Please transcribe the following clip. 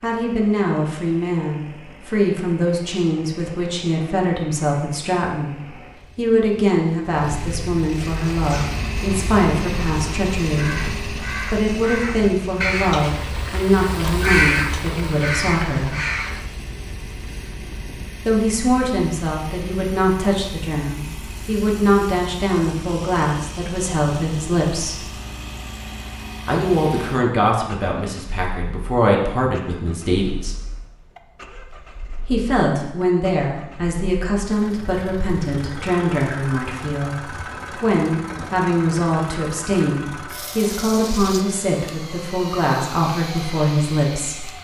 Had he been now a free man, free from those chains with which he had fettered himself at Stratton, he would again have asked this woman for her love, in spite of her past treachery. But it would have been for her love, and not for her money, that he would have sought her. Though he swore to himself that he would not touch the dram, he would not dash down the full glass that was held to his lips. I knew all the current gossip about Mrs. Packard before I had parted with Miss Davies. He felt, when there, as the accustomed but repentant dram drinker might feel, when, having resolved to abstain, he is called upon to sit with the full glass offered before his lips,